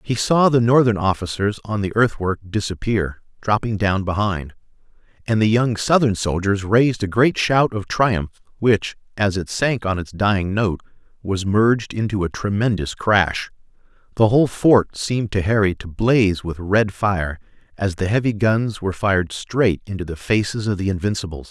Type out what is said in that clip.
He saw the Northern officers on the earthwork disappear, dropping down behind, and the young Southern soldiers raised a great shout of triumph which, as it sank on its dying note, was merged into a tremendous crash. The whole fort seemed to Harry to blaze with red fire as the heavy guns were fired straight into the faces of the Invincibles.